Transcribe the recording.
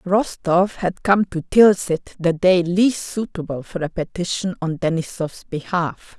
Rostov had come to Tilsit the day least suitable for a petition on Denisov's behalf.